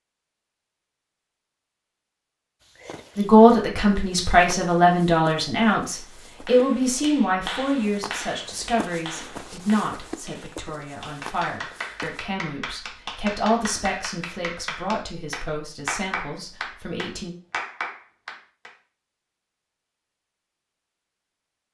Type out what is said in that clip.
The gold at the company's price of $11 an ounce, it will be seen why 4 years of such discoveries did not set Victoria on fire, where Kamloops kept all the specks and flakes brought to his post as samples from